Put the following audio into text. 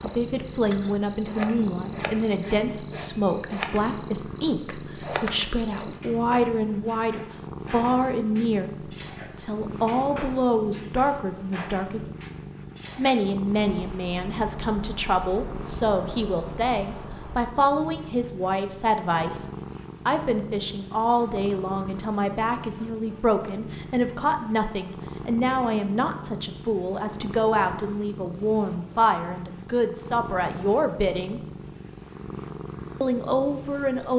A vivid flame went up into the moonlight, and then a dense smoke as black as ink, which spread out wider and wider, far and near, till all below was darker than the darkest. Many and many a man has come to trouble, so he will say, by following his wife's advice. I've been fishing all day long until my back is nearly broken and have caught nothing, and now I am not such a fool as to go out and leave a warm fire and a good supper at your bidding. Rolling over and